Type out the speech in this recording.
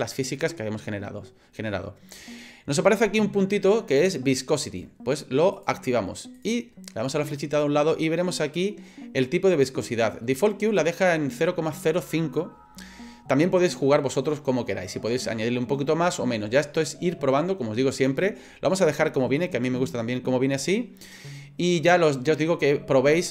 las físicas que habíamos generado. Nos aparece aquí un puntito que es Viscosity, pues lo activamos y le damos a la flechita de un lado y veremos aquí el tipo de viscosidad. Default Q la deja en 0,05. También podéis jugar vosotros como queráis, si podéis añadirle un poquito más o menos. Ya esto es ir probando, como os digo siempre. Lo vamos a dejar como viene, que a mí me gusta también como viene así. Y ya os digo que probéis